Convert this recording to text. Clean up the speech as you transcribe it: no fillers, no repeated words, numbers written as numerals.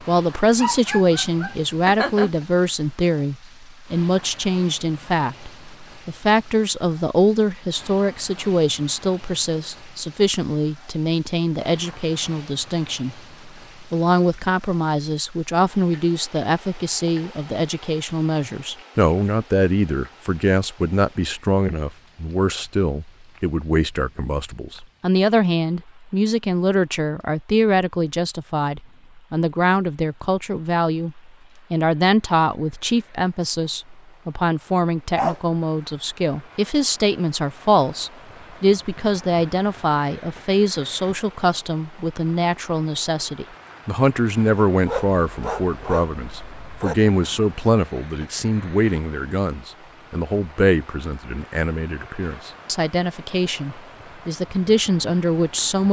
While the present situation is radically diverse in theory and much changed in fact, the factors of the older historic situation still persist sufficiently to maintain the educational distinction, along with compromises which often reduce the efficacy of the educational measures. No, not that either, for gas would not be strong enough, and worse still, it would waste our combustibles. On the other hand, music and literature are theoretically justified on the ground of their cultural value and are then taught with chief emphasis upon forming technical modes of skill. If his statements are false, it is because they identify a phase of social custom with a natural necessity. The hunters never went far from Fort Providence, for game was so plentiful that it seemed waiting their guns, and the whole bay presented an animated appearance. This identification is the conditions under which so